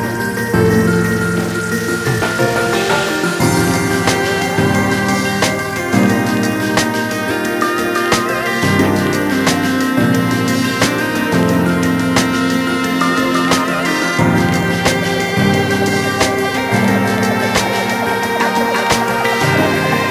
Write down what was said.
(no speech)